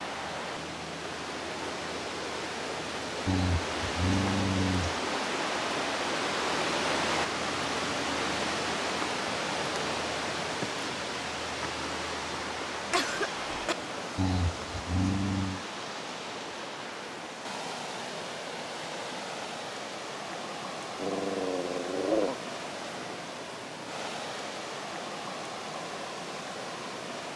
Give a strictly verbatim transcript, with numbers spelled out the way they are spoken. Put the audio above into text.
(no speech)